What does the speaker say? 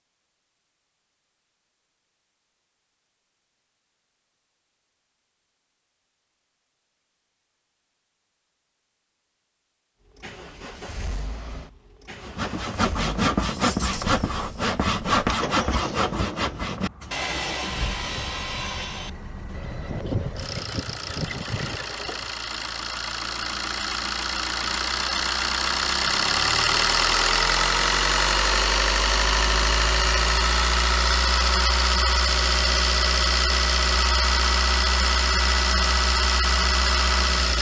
(no speech)